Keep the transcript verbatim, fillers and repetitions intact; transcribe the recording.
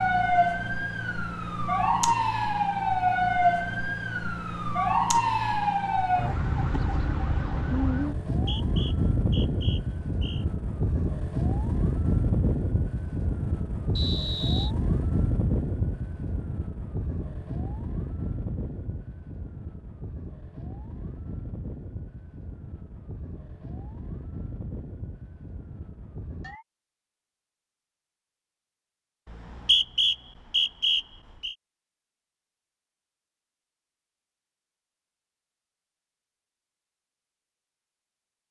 (no speech)